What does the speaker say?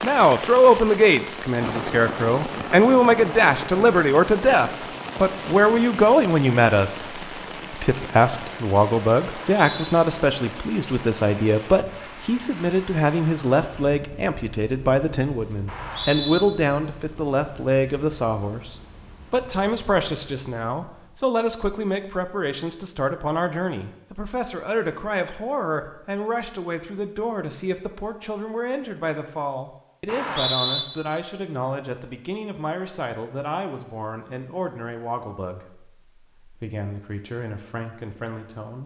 "Now throw open the gates," commanded the Scarecrow, "and we will make a dash to liberty or to death." "But where were you going when you met us?" Tip asked the Woggle-Bug. Jack was not especially pleased with this idea, but he submitted to having his left leg amputated by the Tin Woodman, and whittled down to fit the left leg of the Sawhorse. "But time is precious just now, so let us quickly make preparations to start upon our journey." The Professor uttered a cry of horror, and rushed away through the door to see if the poor children were injured by the fall. It is but honest that I should acknowledge at the beginning of my recital that I was born an ordinary Woggle-Bug, began the creature in a frank and friendly tone.